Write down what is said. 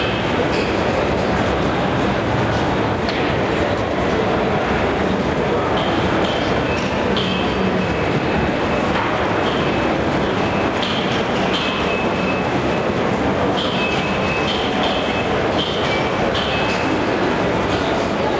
(no speech)